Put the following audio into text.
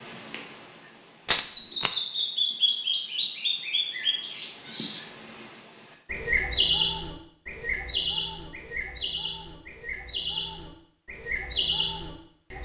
(no speech)